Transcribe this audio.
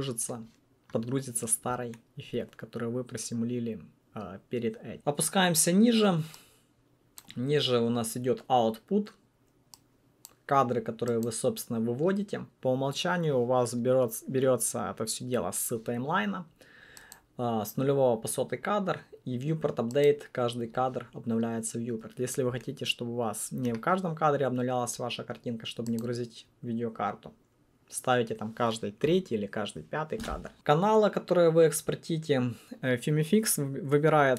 подгрузится старый эффект, который вы просимулили перед этим. Опускаемся ниже. Ниже у нас идет output. Кадры, которые вы, собственно, выводите. По умолчанию у вас берется это все дело с таймлайна. С 0 по 100 кадр. И viewport update, каждый кадр обновляется в viewport. Если вы хотите, чтобы у вас не в каждом кадре обновлялась ваша картинка, чтобы не грузить видеокарту, ставите там каждый 3-й или каждый 5-й кадр. Каналы, которые вы экспортите, Fumifix выбирает